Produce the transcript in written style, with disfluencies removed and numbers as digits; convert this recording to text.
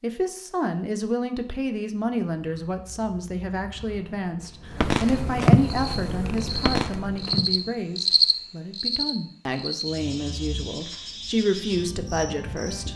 If his son is willing to pay these moneylenders what sums they have actually advanced, and if by any effort on his part the money can be raised, let it be done. Mag was lame as usual. She refused to budge at first.